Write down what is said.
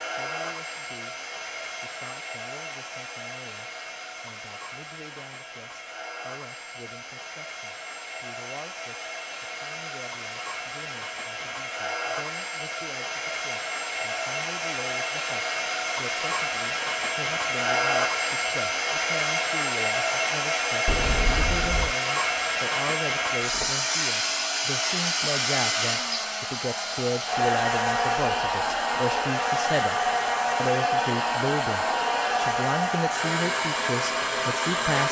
Today we saw a familiar distant area and about midway down the quest, a wreck within construction. Through the wall of it, a tiny red light glimmered like a beacon. There was the edge of the cliff, and somewhere below was the hut, where presently her husband would meet his death. But now she realized that every step was bigger than her own, for already close were heels. There seems no doubt that if he gets scared, he will either make a bolt of it or shoot his head off. There was a great boulder. She cannot see her features, but she passed